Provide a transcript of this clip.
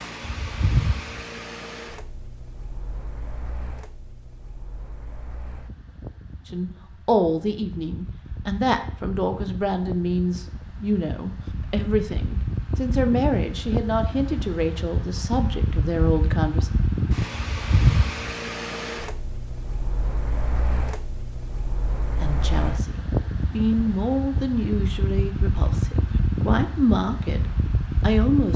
all the evening, and that from Dorcas Brandon means, you know, everything. Since her marriage she had not hinted to Rachel the subject of their old conversation. And jealousy being more than usually repulsive. Quite the market. I almost